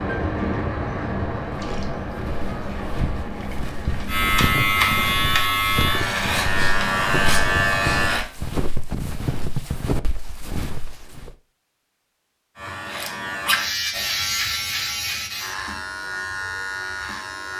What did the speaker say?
(no speech)